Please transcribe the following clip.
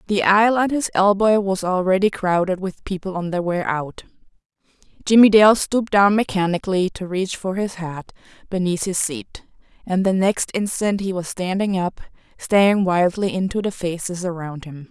The aisle at his elbow was already crowded with people on their way out. Jimmie Dale stooped down mechanically to reach for his hat beneath his seat, and the next instant he was standing up, staring wildly into the faces around him.